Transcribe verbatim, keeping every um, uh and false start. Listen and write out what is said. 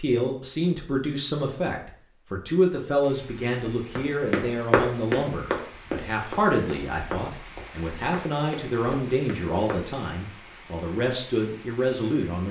appeal seemed to produce some effect, for two of the fellows began to look here and there among the lumber, but half heartedly, I thought, and with half an eye to their own danger all the time, while the rest stood irresolute on their guard.